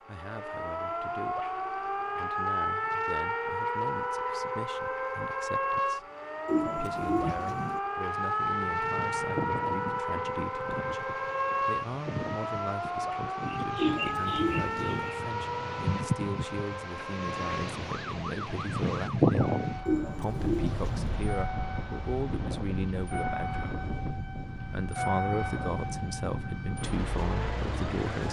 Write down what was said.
I have, however, to do it, and now and then I have moments of submission and acceptance. For pity and caring, there is nothing in the entire cycle of Greek tragedy to touch it. They are what modern life has contributed to the anti-ideal of friendship, in the steel shields of Athena's eyes there had been no pity for Arachne. Pomp and peacocks of Hera were all that was really noble about her, and the father of the gods himself had been too fond of the daughters